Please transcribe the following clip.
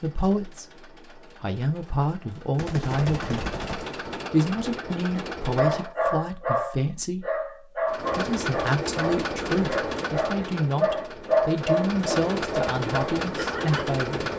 The poet's "I am a part of all that I have been" is not a mere poetic flight of fancy, it is an absolute truth. If they do not, they doom themselves to unhappiness and failure.